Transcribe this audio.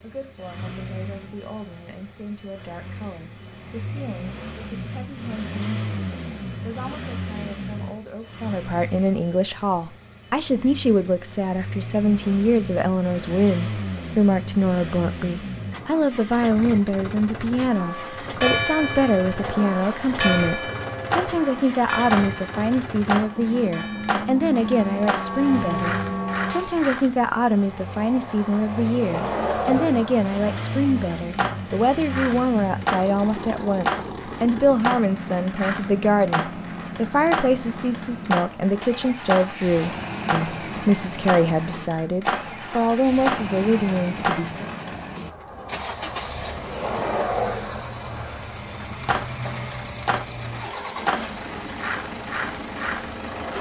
A good floor had been laid over the old one and stained to a dark color. The ceiling, with its heavy hanging, was almost as high as some old oak counterpart in an English hall. "I should think she would look sad after 17 years of Eleanor's whims," remarked Nora bluntly. "I love the violin better than the piano, but it sounds better with a piano accompaniment. Sometimes I think that autumn is the finest season of the year, and then again I like spring better. The weather grew warmer outside almost at once, and Bill Harmon's son planted the garden. The fireplaces ceased to smoke, and the kitchen stove grew, Mrs. Carey had decided, for although most of the living rooms could be